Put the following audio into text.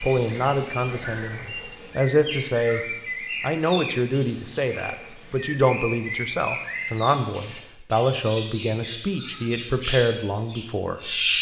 Napoleon nodded condescendingly, as if to say, "I know it's your duty to say that, but you don't believe it yourself." To l'envoy, Balashëv began a speech he had prepared long before.